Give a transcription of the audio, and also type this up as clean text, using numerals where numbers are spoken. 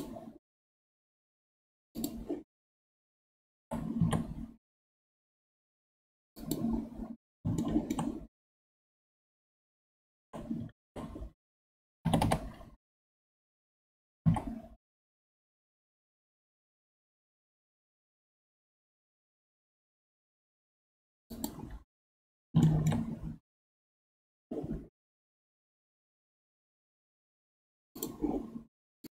(no speech)